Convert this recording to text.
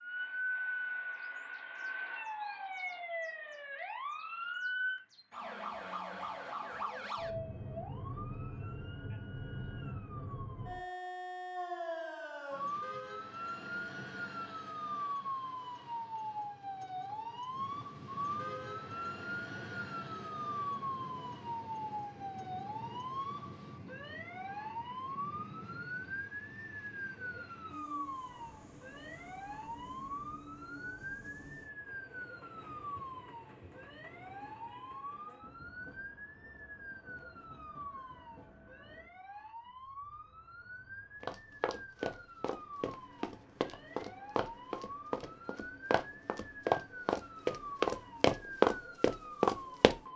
(no speech)